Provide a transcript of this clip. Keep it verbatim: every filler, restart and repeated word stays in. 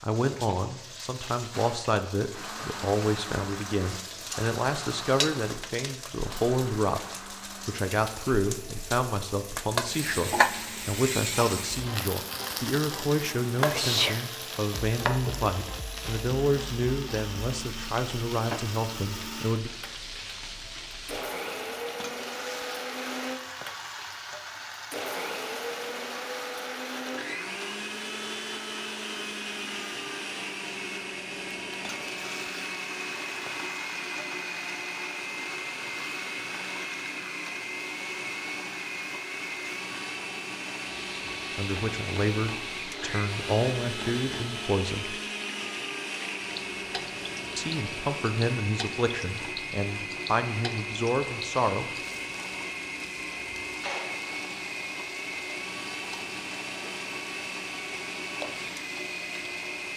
I went on, sometimes lost sight of it, but always found it again, and at last discovered that it came through a hole in the rock, which I got through and found myself upon the seashore, at which I felt exceeding joy. The Iroquois showed no intention of abandoning the fight, and the Delawares knew that unless their tribes would arrive to help them, it would be under which I labored, turned all my food into poison. See and comfort him in his affliction, and finding him absorbed in sorrow,